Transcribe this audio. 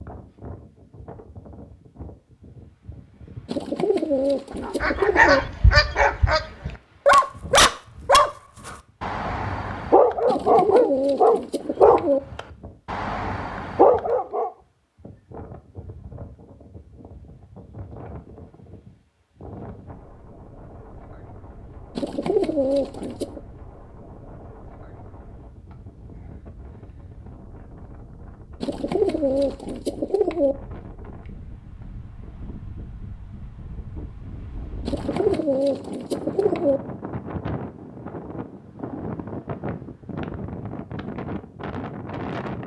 (no speech)